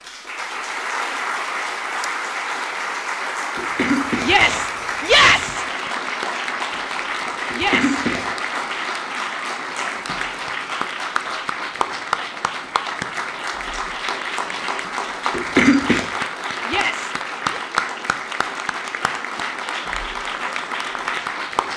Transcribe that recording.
Yes! Yes! Yes! Yes!